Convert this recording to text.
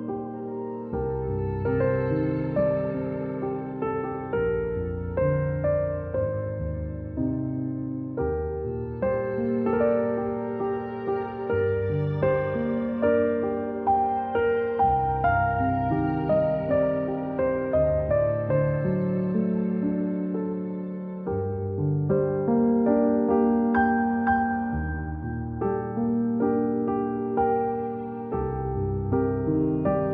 (no speech)